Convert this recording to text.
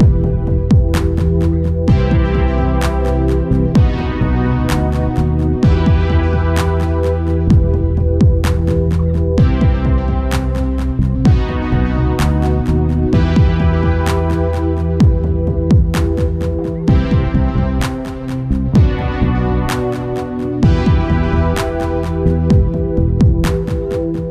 (no speech)